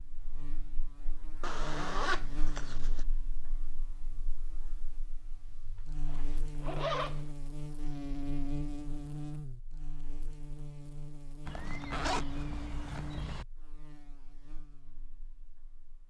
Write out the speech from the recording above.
(no speech)